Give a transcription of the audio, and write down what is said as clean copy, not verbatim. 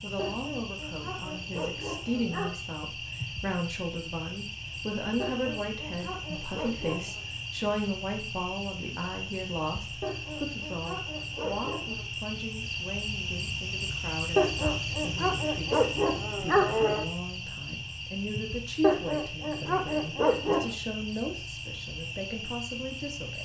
with a long overcoat on his exceedingly stout, round-shouldered body, with uncovered white head and puffy face, showing the white ball of the eye he had lost, Kutúzov walked with plunging, swaying gait into the crowd and stopped behind the priest. He looked for a long time and knew that the chief way to make them obey is to show no suspicion that they can possibly disobey.